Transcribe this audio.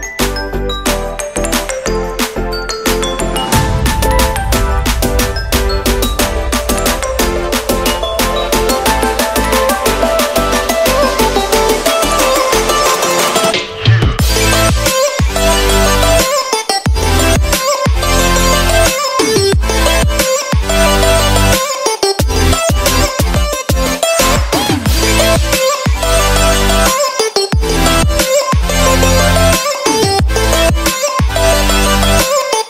(no speech)